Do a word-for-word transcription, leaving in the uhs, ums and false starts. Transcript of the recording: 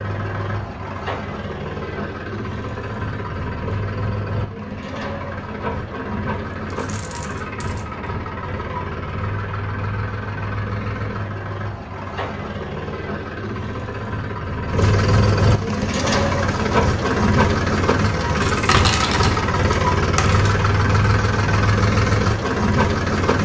(no speech)